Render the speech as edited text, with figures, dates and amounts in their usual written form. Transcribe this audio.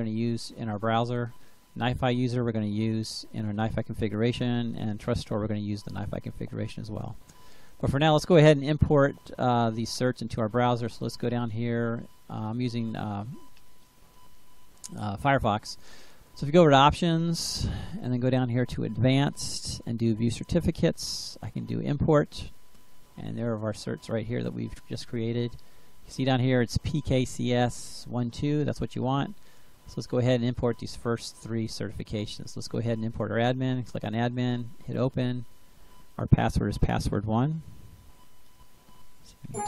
going to use in our browser. NiFi user we're going to use in our NiFi configuration, and TrustStore we're going to use the NiFi configuration as well. But for now, let's go ahead and import these certs into our browser. So let's go down here. I'm using Firefox. So if you go over to Options and then go down here to Advanced and do View Certificates, I can do Import, and there are our certs right here that we've just created. You see down here it's PKCS12. That's what you want. So let's go ahead and import these first 3 certifications. Let's go ahead and import our admin. Click on admin, hit open. Our password is password1.